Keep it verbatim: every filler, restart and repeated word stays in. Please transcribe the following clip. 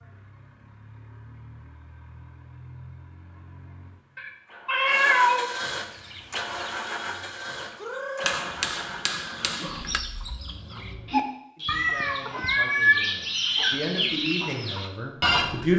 The end of the evening, however, the beautiful